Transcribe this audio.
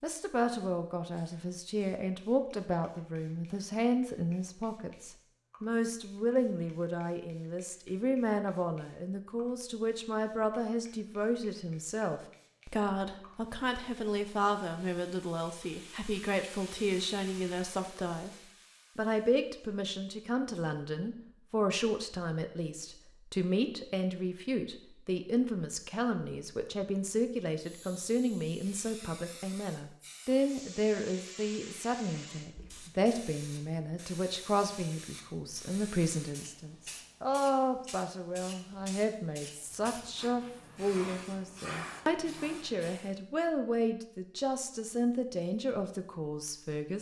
Mr. Butterwell got out of his chair and walked about the room with his hands in his pockets. Most willingly would I enlist every man of honour in the cause to which my brother has devoted himself. God, our kind Heavenly Father, murmured little Elsie, happy grateful tears shining in her soft eyes. But I begged permission to come to London, for a short time at least, to meet and refute the infamous calumnies which have been circulated concerning me in so public a manner. Then there is the sudden attack, that being the manner to which Crosbie had recourse in the present instance. Oh, Butterwell, I have made such a fool of myself. My adventurer had well weighed the justice and the danger of the cause, Fergus.